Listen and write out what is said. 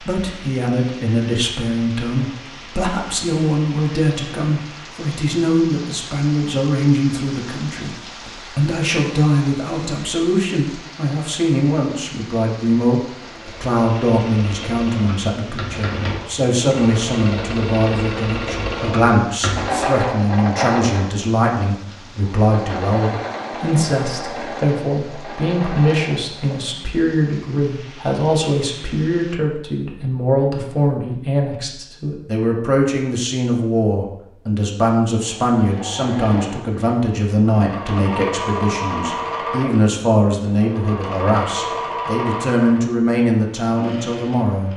But, he added in a despairing tone, perhaps no one will dare to come, for it is known that the Spaniards are ranging through the country. And I shall die without absolution. I have seen him once, replied Grimaud, a cloud darkening his countenance at the picture, so suddenly summoned to the bar of the connection. A glance, threatening and transient as lightning, replied to Raoul. Incest, therefore, being pernicious in a superior degree, has also a superior turpitude and moral deformity annexed to it. They were approaching the scene of war, and as bands of Spaniards sometimes took advantage of the night to make expeditions, even as far as the neighbourhood of Arras, they determined to remain in the town until the morrow.